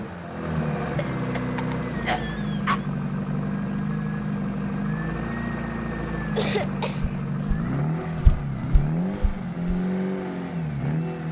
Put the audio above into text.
(no speech)